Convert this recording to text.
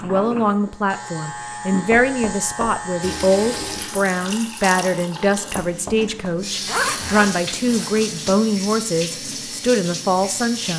well along the platform and very near the spot where the old, brown, battered, and dust-covered stagecoach, drawn by 2 great bony horses, stood in the fall sunshine.